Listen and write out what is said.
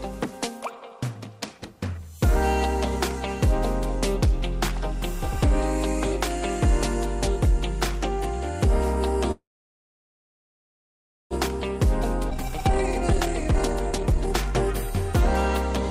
(no speech)